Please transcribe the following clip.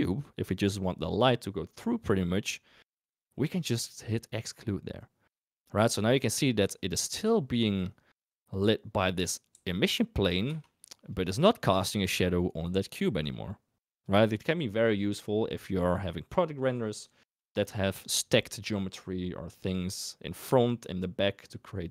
cube, if we just want the light to go through pretty much, we can just hit exclude there. Right, so now you can see that it is still being lit by this emission plane, but it's not casting a shadow on that cube anymore. Right, it can be very useful if you're having product renders that have stacked geometry or things in front and the back to create